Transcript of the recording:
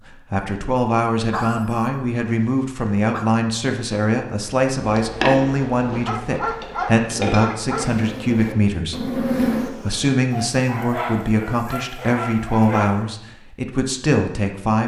After 12 hours had gone by, we had removed from the outlined surface area a slice of ice only 1 meter thick, hence about 600 cubic meters. Assuming the same work would be accomplished every 12 hours, it would still take 5